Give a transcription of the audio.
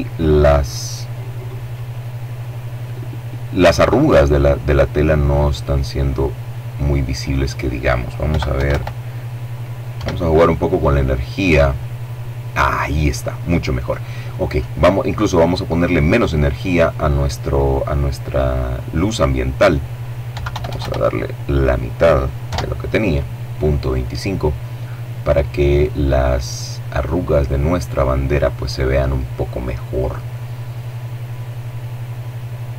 las arrugas de la tela no están siendo muy visibles, que digamos. Vamos a ver, vamos a jugar un poco con la energía. Ahí está, mucho mejor. Ok, incluso vamos a ponerle menos energía a nuestra luz ambiental. Vamos a darle la mitad de lo que tenía, 0.25, para que las arrugas de nuestra bandera pues se vean un poco mejor.